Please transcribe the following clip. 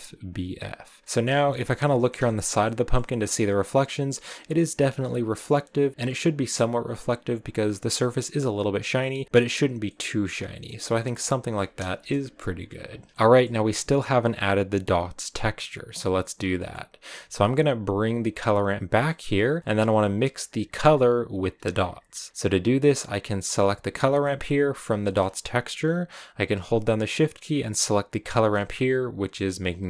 FBF. So now if I kind of look here on the side of the pumpkin to see the reflections, it is definitely reflective, and it should be somewhat reflective because the surface is a little bit shiny, but it shouldn't be too shiny. So I think something like that is pretty good. All right, now we still haven't added the dots texture, so let's do that. So I'm gonna bring the colorant back here, and then I want to mix the color with the dots. So to do this, I can select the color ramp here from the dots texture. I can hold down the shift key and select the color ramp here, which is making